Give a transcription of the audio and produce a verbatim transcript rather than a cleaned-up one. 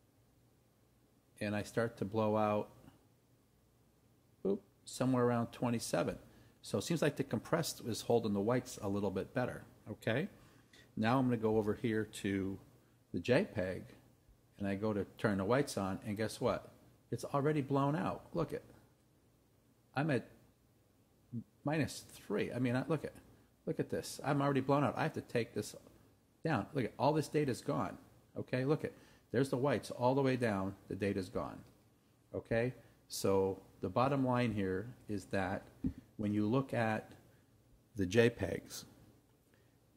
and I start to blow out oop, somewhere around twenty-seven. So it seems like the compressed is holding the whites a little bit better. Okay, now I'm going to go over here to the JPEG, and I go to turn the whites on, and guess what? It's already blown out. Look at, I'm at minus three. I mean, look at, look at this. I'm already blown out. I have to take this down. Look at, all this data is gone. Okay, look at, there's the whites all the way down. The data is gone. Okay, so the bottom line here is that when you look at the JPEGs,